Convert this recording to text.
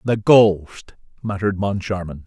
"The ghost," muttered Moncharmin.